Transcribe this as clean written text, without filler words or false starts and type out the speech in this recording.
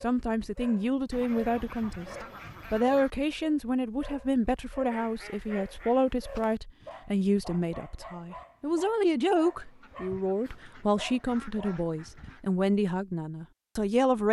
Sometimes the thing yielded to him without a contest, but there were occasions when it would have been better for the house if he had swallowed his pride and used a made-up tie. "It was only a joke," he roared, while she comforted her boys, and Wendy hugged Nana. A yell of